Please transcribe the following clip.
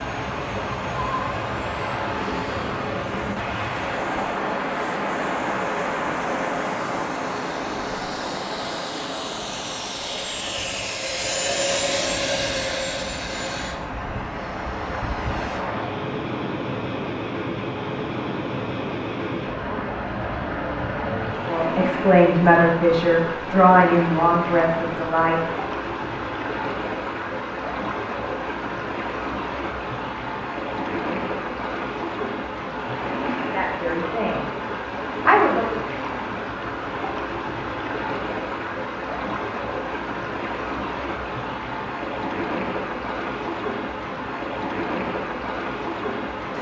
exclaimed Mother Fisher, drawing in long breaths of delight. That very thing. I was looking.